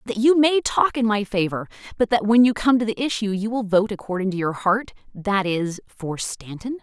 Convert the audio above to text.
that you may talk in my favor, but that when you come to the issue, you will vote according to your heart, that is, for Stanton?